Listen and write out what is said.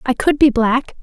I could be black.